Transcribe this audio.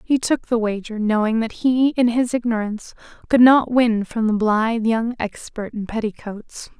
He took the wager, knowing that he, in his ignorance, could not win from the blithe young expert in petticoats.